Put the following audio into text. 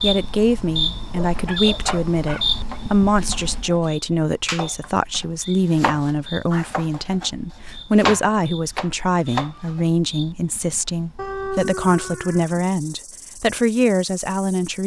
Yet it gave me, and I could weep to admit it, a monstrous joy to know that Teresa thought she was leaving Alan of her own free intention, when it was I who was contriving, arranging, insisting, that the conflict would never end, that for years, as Alan and Teresa